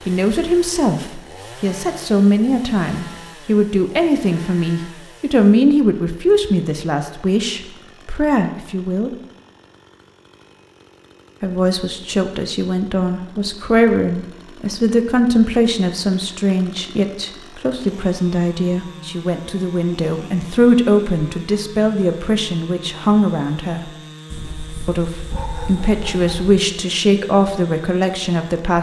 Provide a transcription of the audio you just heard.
He knows it himself. He has said so many a time. He would do anything for me. You don't mean he would refuse me this last wish? Prayer, if you will." Her voice was choked as she went on, was quavering, as with the contemplation of some strange, yet closely present idea. She went to the window and threw it open to dispel the oppression which hung around her. A sort of impetuous wish to shake off the recollection of the past